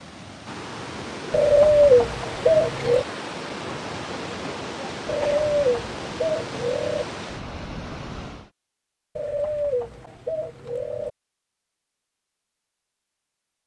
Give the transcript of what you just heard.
(no speech)